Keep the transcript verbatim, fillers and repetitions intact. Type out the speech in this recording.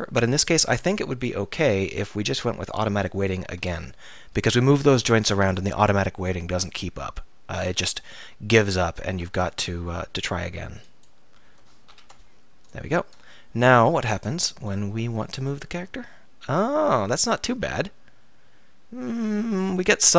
but in this case I think it would be okay if we just went with automatic weighting again, because we move those joints around and the automatic weighting doesn't keep up. Uh, it just gives up and you've got to, uh, to try again. There we go. Now what happens when we want to move the character? Oh, that's not too bad. Mm, we get some